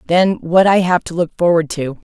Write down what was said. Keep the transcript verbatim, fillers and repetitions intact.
than what I have to look forward to.